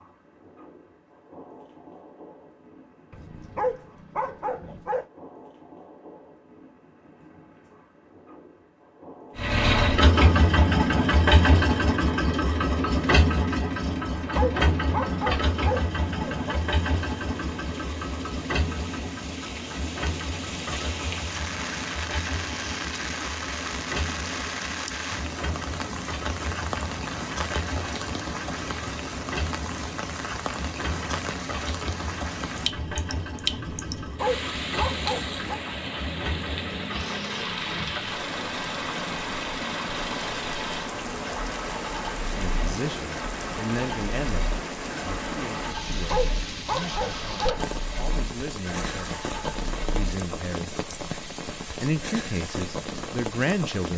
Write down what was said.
In 2 cases, their grandchildren